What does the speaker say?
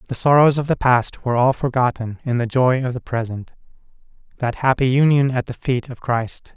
The sorrows of the past were all forgotten in the joy of the present, that happy union at the feet of Christ.